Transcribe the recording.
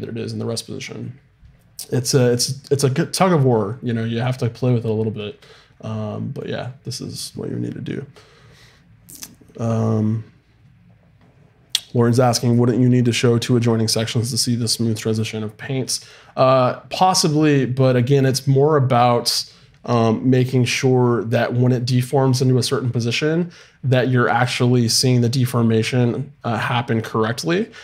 it is in the rest position. It's a good tug of war. You know, you have to play with it a little bit. But yeah, this is what you need to do. Lauren's asking, wouldn't you need to show 2 adjoining sections to see the smooth transition of paints? Possibly, but again, it's more about making sure that when it deforms into a certain position, that you're actually seeing the deformation happen correctly.